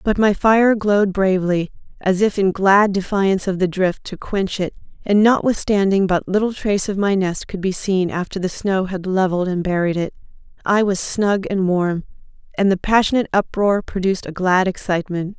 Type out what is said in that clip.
But my fire glowed bravely, as if in glad defiance of the drift to quench it, and notwithstanding but little trace of my nest could be seen after the snow had leveled and buried it, I was snug and warm, and the passionate uproar produced a glad excitement.